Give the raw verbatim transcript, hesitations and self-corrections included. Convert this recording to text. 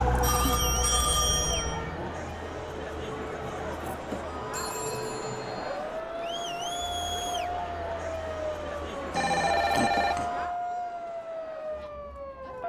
(no speech)